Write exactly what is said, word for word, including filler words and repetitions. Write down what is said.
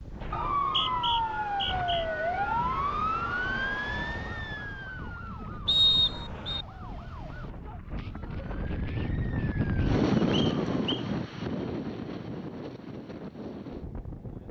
(no speech)